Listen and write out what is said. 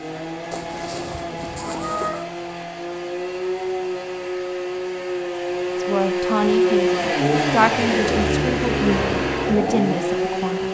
were of tawny hazel, darkening into inscrutable blue in the dimness of the corner.